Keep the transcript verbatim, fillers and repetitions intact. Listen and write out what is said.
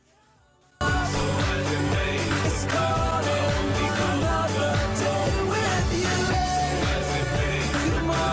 (no speech)